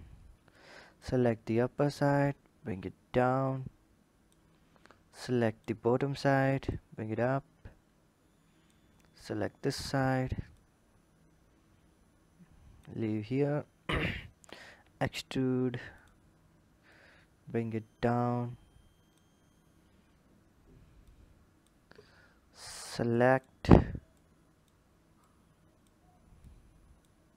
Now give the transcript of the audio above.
Select the upper side, bring it down. Select the bottom side, bring it up. Select this side, leave here. Extrude, bring it down. Select,